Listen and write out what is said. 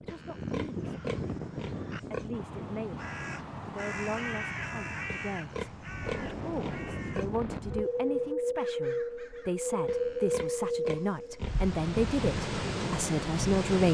Just not these. At least it may have, for their long-lost hunt to girls. Always, they wanted to do anything special. They said this was Saturday night, and then they did it. I said I was not arranged.